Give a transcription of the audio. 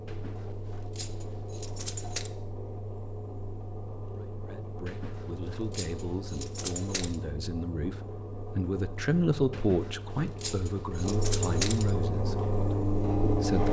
Bright red brick with little gables and dormer windows in the roof, and with a trim little porch quite overgrown with climbing roses, said the